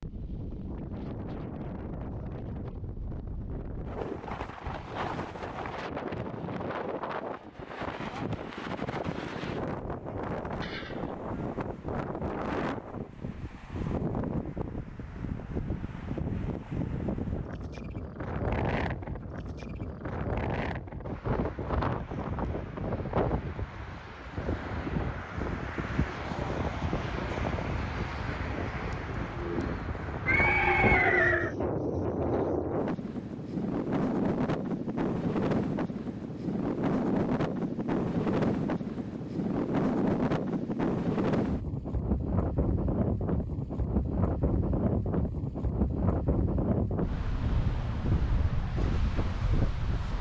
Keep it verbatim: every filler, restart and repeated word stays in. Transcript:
(no speech)